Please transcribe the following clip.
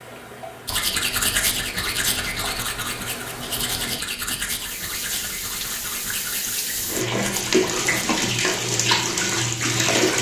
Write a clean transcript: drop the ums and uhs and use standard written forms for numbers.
(no speech)